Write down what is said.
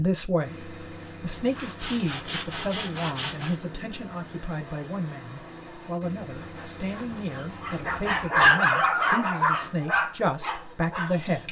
This way. The snake is teased with the feathered wand and his attention occupied by one man, while another, standing near, at a favorable moment, seizes the snake just back of the head.